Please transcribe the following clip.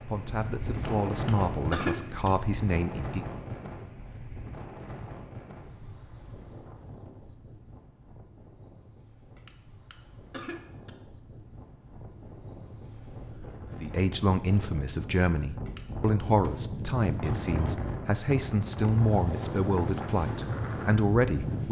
Upon tablets of flawless marble, let us carve his name in deep. The age-long infamous of Germany, all in horrors, time, it seems, has hastened still more in its bewildered plight, and already